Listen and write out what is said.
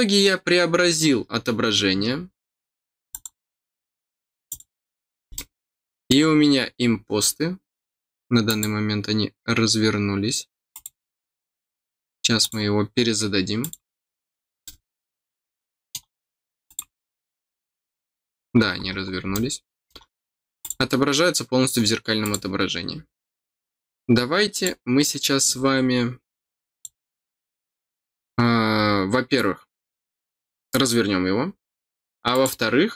В итоге я преобразил отображение. И у меня импосты. На данный момент они развернулись. Сейчас мы его перезададим. Да, они развернулись. Отображаются полностью в зеркальном отображении. Давайте мы сейчас с вами, во-первых, развернем его, а во-вторых,